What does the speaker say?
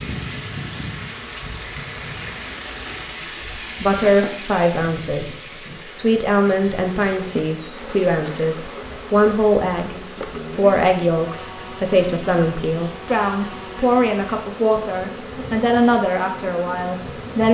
Butter 5 ounces. Sweet almonds and pine seeds 2 ounces. 1 whole egg. 4 egg yolks. A taste of lemon peel. Brown. Pour in a cup of water and then another after a while.